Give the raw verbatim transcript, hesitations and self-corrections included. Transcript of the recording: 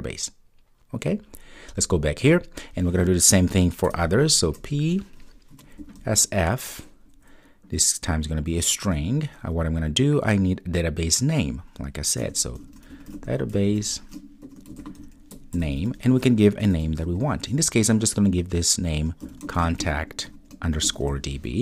base. Okay, let's go back here and we're going to do the same thing for others. So P S F, this time is going to be a string. Uh, what I'm going to do, I need a database name, like I said. So database name, and we can give a name that we want. In this case, I'm just going to give this name contact underscore D B.